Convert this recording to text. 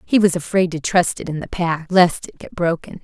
He was afraid to trust it in the pack, lest it get broken.